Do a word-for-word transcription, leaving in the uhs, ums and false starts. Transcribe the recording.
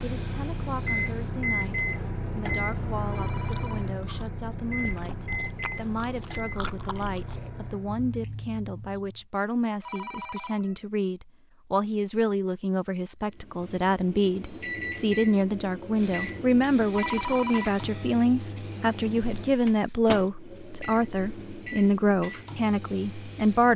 It is ten o'clock on Thursday night, and the dark wall opposite the window shuts out the moonlight that might have struggled with the light of the one dip candle by which Bartle Massey is pretending to read, while he is really looking over his spectacles at Adam Bede, seated near the dark window. "Remember what you told me about your feelings after you had given that blow to Arthur in the grove," Hanackley and Bartle